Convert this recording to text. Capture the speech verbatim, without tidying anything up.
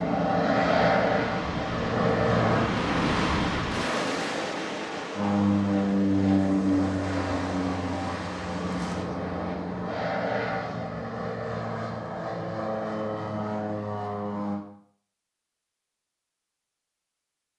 (no speech)